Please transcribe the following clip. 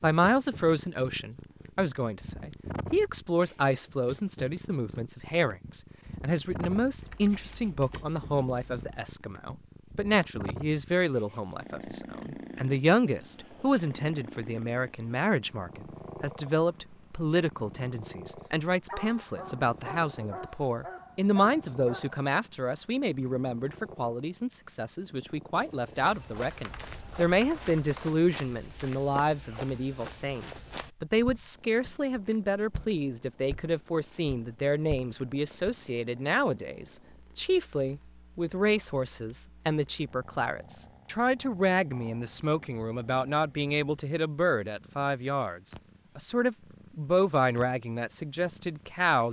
By miles of frozen ocean, I was going to say, he explores ice floes and studies the movements of herrings, and has written a most interesting book on the home life of the Eskimo. But naturally, he has very little home life of his own. And the youngest, who was intended for the American marriage market, has developed political tendencies and writes pamphlets about the housing of the poor. In the minds of those who come after us, we may be remembered for qualities and successes which we quite left out of the reckoning. There may have been disillusionments in the lives of the medieval saints, but they would scarcely have been better pleased if they could have foreseen that their names would be associated nowadays, chiefly with racehorses and the cheaper clarets. Tried to rag me in the smoking room about not being able to hit a bird at 5 yards. A sort of bovine ragging that suggested cows